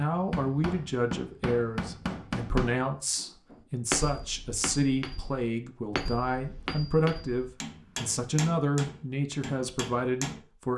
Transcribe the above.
How are we to judge of heirs, and pronounce in such a city plague will die unproductive, and such another nature has provided